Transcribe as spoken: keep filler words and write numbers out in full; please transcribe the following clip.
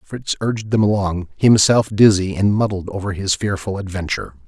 Fritz urged them along, himself dizzy and muddled over his fearful adventure.